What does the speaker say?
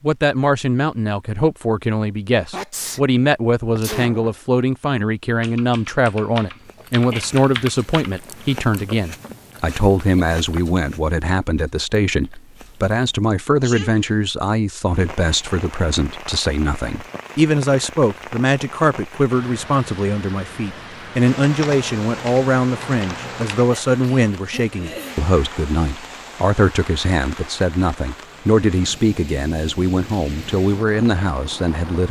What that Martian mountain elk had hoped for can only be guessed. What he met with was a tangle of floating finery carrying a numbed traveler on it, and with a snort of disappointment, he turned again. I told him as we went what had happened at the station, but as to my further adventures, I thought it best for the present to say nothing. Even as I spoke, the magic carpet quivered responsively under my feet, and an undulation went all round the fringe, as though a sudden wind were shaking it. The host, good night. Arthur took his hand, but said nothing, nor did he speak again as we went home till we were in the house and had lit